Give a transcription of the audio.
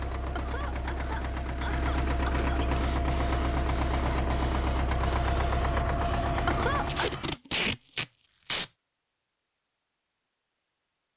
(no speech)